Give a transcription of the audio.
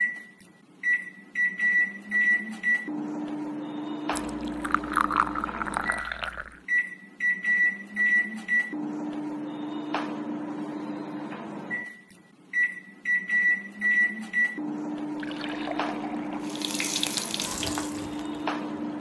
(no speech)